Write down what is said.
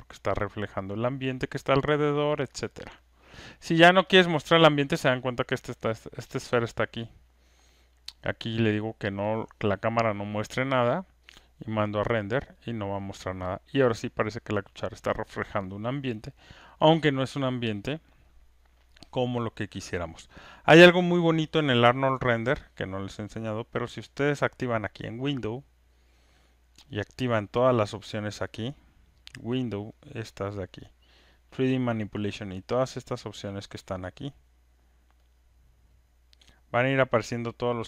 porque está reflejando el ambiente que está alrededor, etcétera. Si ya no quieres mostrar el ambiente, se dan cuenta que esta esfera está aquí. Aquí le digo que la cámara no muestre nada y mando a render y no va a mostrar nada. Y ahora sí parece que la cuchara está reflejando un ambiente, aunque no es un ambiente como lo que quisiéramos. Hay algo muy bonito en el Arnold Render que no les he enseñado, pero si ustedes activan aquí en Window y activan todas las opciones aquí, Window, estas de aquí, 3D Manipulation y todas estas opciones que están aquí, van a ir apareciendo todos los